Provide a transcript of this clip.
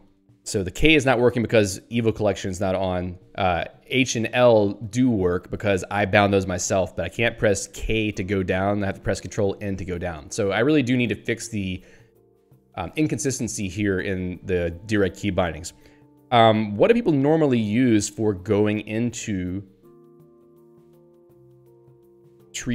So the K is not working because Evo Collection is not on. H and L do work because I bound those myself, but I can't press K to go down. I have to press Control N to go down. So I really do need to fix the inconsistency here in the direct key bindings. What do people normally use for going into